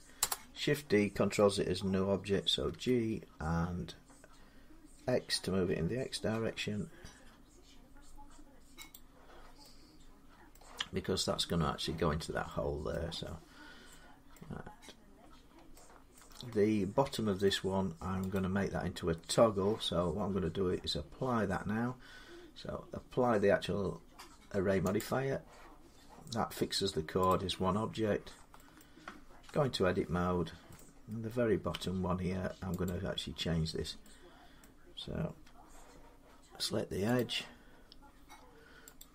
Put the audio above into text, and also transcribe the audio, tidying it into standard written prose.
Shift D controls it as no object, so G and X to move it in the X direction, because that's going to actually go into that hole there. So right. The bottom of this one, I'm going to make that into a toggle, so what I'm going to do is apply that now. So apply the actual array modifier, that fixes the chord as one object. Go into edit mode, and the very bottom one here, I'm going to actually change this. So select the edge,